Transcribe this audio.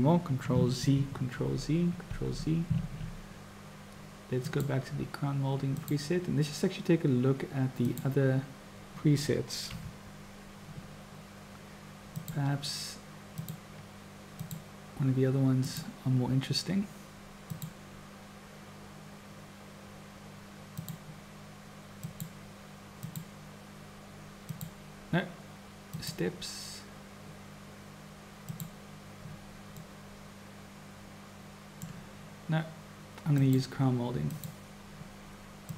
Well, Control Z, Control Z, Control Z. Let's go back to the crown molding preset, and let's just actually take a look at the other presets. Perhaps one of the other ones are more interesting. No, steps. No, I'm going to use crown molding.